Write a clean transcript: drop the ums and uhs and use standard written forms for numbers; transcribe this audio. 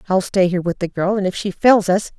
I'll stay here with the girl, and if she fails us,